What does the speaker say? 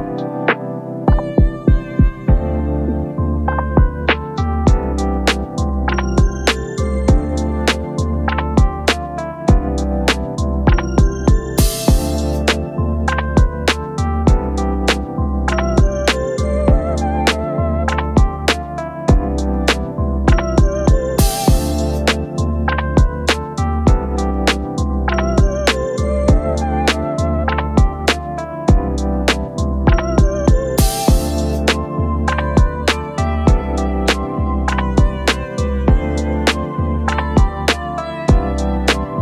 (no speech)